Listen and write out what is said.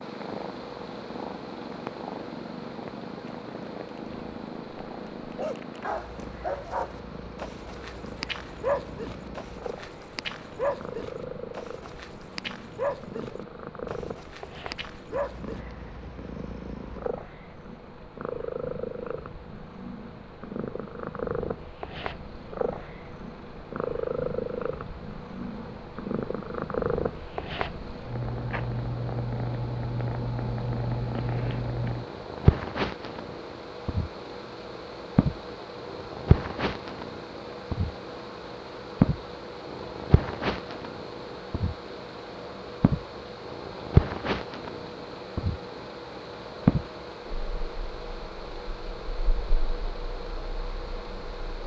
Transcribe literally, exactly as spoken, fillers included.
(no speech)